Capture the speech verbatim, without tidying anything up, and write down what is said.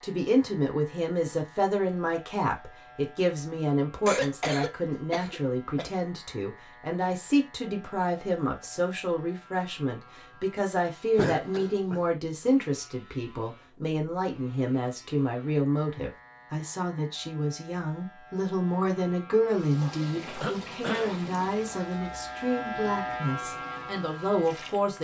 To be intimate with him is a feather in my cap. It gives me an importance that I couldn't naturally pretend to, and I seek to deprive him of social refreshment because I fear that meeting more disinterested people may enlighten him as to my real motive." I saw that she was young, little more than a girl indeed, with hair and eyes of an extreme blackness, and although of course